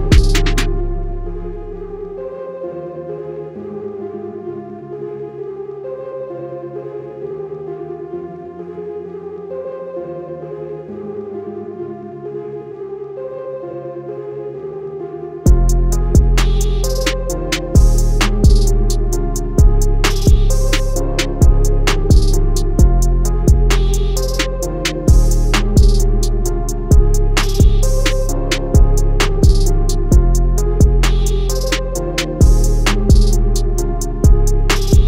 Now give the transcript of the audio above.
(no speech)